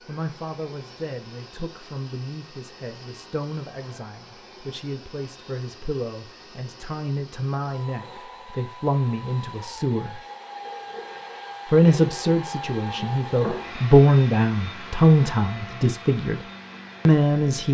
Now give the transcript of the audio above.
When my father was dead, they took from beneath his head the stone of exile which he had placed for his pillow, and tying it to my neck, they flung me into a sewer. For in his absurd situation he felt borne down, tongue-tied, disfigured. Such a man as he